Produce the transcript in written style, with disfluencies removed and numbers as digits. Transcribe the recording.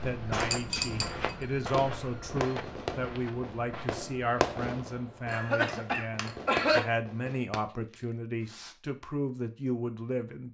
that Naichi. It is also true that we would like to see our friends and families again. I had many opportunities to prove that you would live in